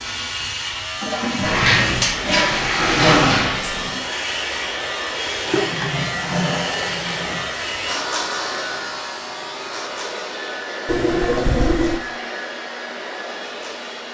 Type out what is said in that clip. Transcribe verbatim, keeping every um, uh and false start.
(no speech)